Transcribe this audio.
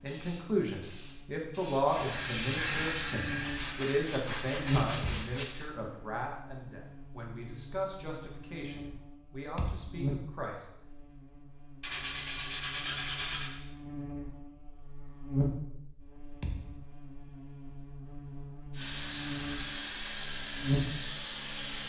In conclusion, if the law is the minister of sin, it is at the same time the minister of wrath and death. When we discuss justification, we ought to speak of Christ.